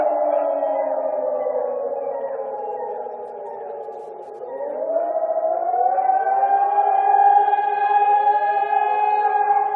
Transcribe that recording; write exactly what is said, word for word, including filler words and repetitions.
(no speech)